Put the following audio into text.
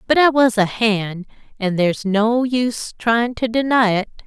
But I was a hand, and there's no use trying to deny it.